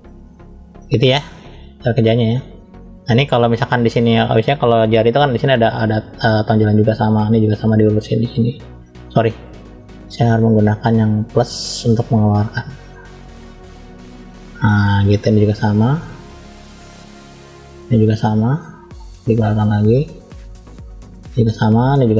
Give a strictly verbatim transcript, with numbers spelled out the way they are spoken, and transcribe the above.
Gitu ya cara kerjanya ya. Nah ini kalau misalkan di sini ya, kalau kalau jari itu kan di sini ada ada uh, tonjolan juga sama, ini juga sama diurusin di sini. Sorry, saya harus menggunakan yang plus untuk mengeluarkan. Nah gitu, ini juga sama, ini juga sama, dikeluarkan lagi, ini juga sama, ini juga